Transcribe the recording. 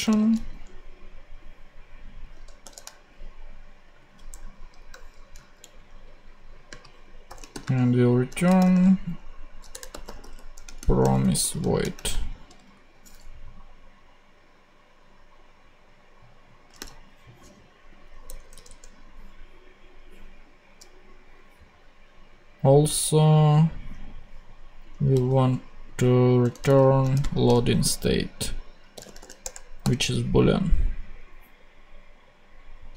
schon. And we'll return promise void. Also, we want to return loading state, which is boolean.